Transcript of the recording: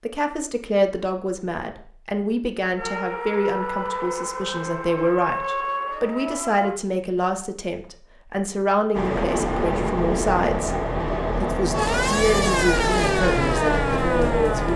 The Kaffirs declared the dog was mad, and we began to have very uncomfortable suspicions that they were right. But we decided to make a last attempt, and surrounding the place approached from all sides. It was clearly within the purpose that the